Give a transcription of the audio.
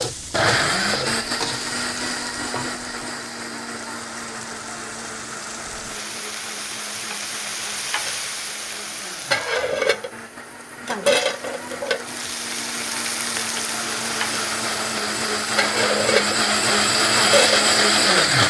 (no speech)